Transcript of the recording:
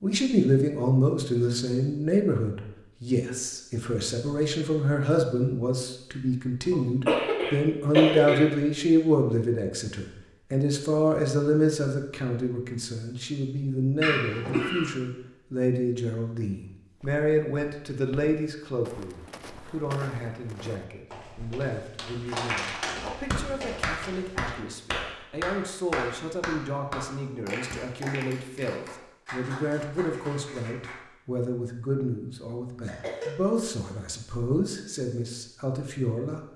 We should be living almost in the same neighborhood. Yes, if her separation from her husband was to be continued, then undoubtedly she would live in Exeter, and as far as the limits of the county were concerned, she would be the neighbor of the future Lady Geraldine. Marian went to the ladies' cloakroom, put on her hat and jacket, and left the museum. A picture of a Catholic atmosphere, a young soul shut up in darkness and ignorance to accumulate filth. Lady Grant would of course write, whether with good news or with bad. Both sort, I suppose, said Miss Altifiorla.